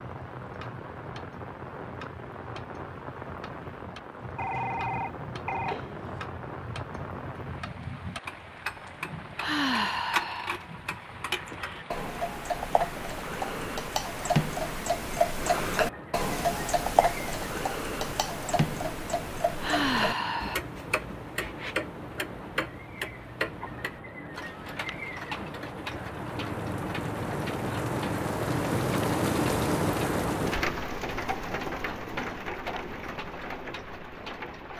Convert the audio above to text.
(no speech)